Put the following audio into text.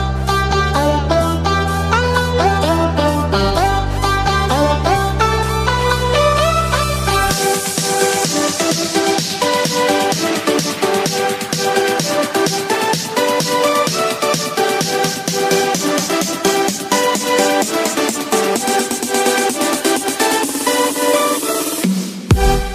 (no speech)